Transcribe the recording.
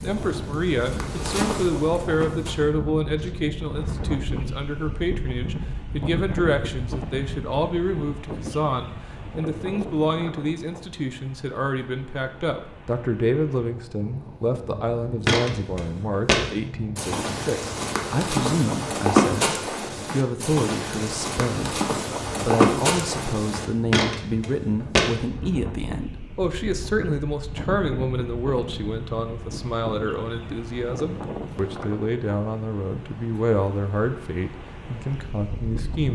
Empress Maria, concerned for the welfare of the charitable and educational institutions under her patronage, had given directions that they should all be removed to Kazan, and the things belonging to these institutions had already been packed up. Dr. David Livingstone left the island of Zanzibar in March 1866. I presume, I said, you have authority for this spell, but I have always supposed the name to be written with an E at the end. Oh, she is certainly the most charming woman in the world, she went on with a smile at her own enthusiasm, which they lay down on the road to bewail their hard fate and concoct new schemes.